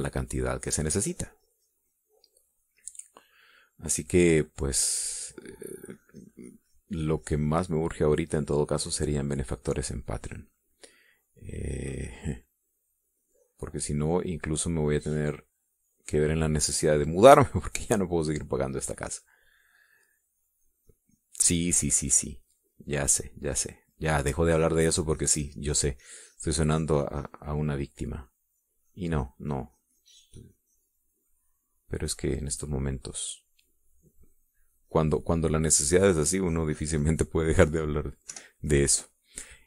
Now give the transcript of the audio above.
la cantidad que se necesita. Así que, pues, lo que más me urge ahorita en todo caso serían benefactores en Patreon. Porque si no, incluso me voy a tener que ver en la necesidad de mudarme, porque ya no puedo seguir pagando esta casa. Sí. Ya sé. Ya dejo de hablar de eso porque sí, yo sé. Estoy sonando a una víctima. Y no. Pero es que en estos momentos, cuando la necesidad es así, uno difícilmente puede dejar de hablar de eso.